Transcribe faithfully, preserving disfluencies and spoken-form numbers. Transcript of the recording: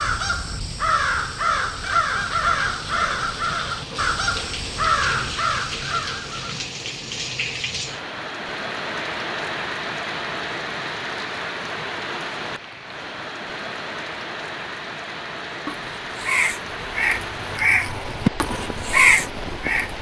(no speech)